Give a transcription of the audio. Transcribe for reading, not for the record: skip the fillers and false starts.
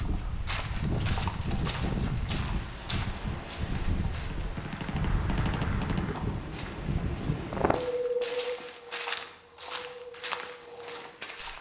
(no speech)